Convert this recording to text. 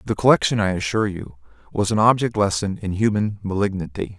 The collection, I assure you, was an object lesson in human malignity.